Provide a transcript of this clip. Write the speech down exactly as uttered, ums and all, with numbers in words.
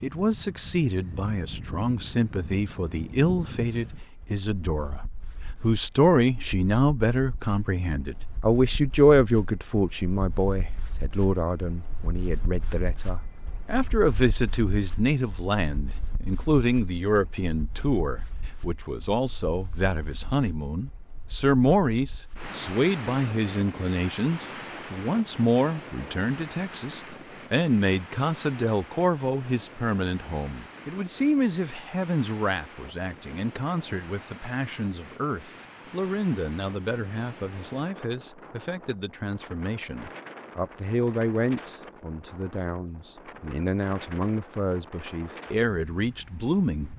It was succeeded by a strong sympathy for the ill-fated Isidora, whose story she now better comprehended. "I wish you joy of your good fortune, my boy," said Lord Arden, when he had read the letter. After a visit to his native land, including the European tour, which was also that of his honeymoon, Sir Maurice, swayed by his inclinations, once more returned to Texas and made Casa del Corvo his permanent home. It would seem as if heaven's wrath was acting in concert with the passions of earth. Florinda, now the better half of his life, has effected the transformation. Up the hill they went, onto the downs, and in and out among the furze bushes, ere it reached blooming